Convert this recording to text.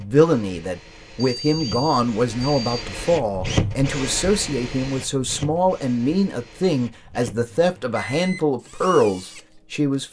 villainy that, with him gone, was now about to fall, and to associate him with so small and mean a thing as the theft of a handful of pearls, she was